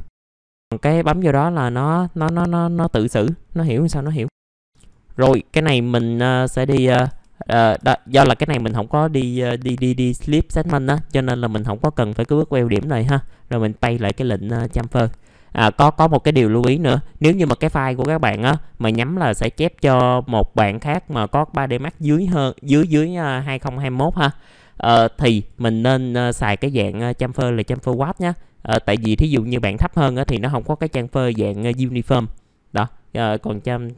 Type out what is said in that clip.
cái bấm vô đó là nó tự xử, nó hiểu sao nó hiểu. Rồi cái này mình sẽ đi do là cái này mình không có đi sleep segment á, cho nên là mình không có cần phải cứ bước queo điểm này ha. Rồi mình pay lại cái lệnh chamfer. Có một cái điều lưu ý nữa, nếu như mà cái file của các bạn á mà nhắm là sẽ chép cho một bạn khác mà có 3D Max dưới 2021 ha, thì mình nên xài cái dạng chamfer là chamfer watt nhé. Tại vì thí dụ như bạn thấp hơn á, thì nó không có cái chamfer dạng uniform đó. Còn